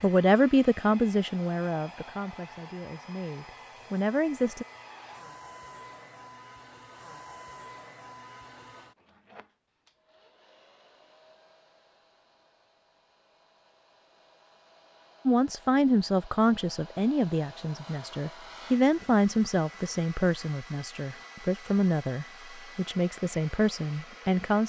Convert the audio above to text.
For whatever be the composition whereof the complex idea is made, whenever existence once find himself conscious of any of the actions of Nestor, he then finds himself the same person with Nestor, separate from another, which makes the same person, and consequently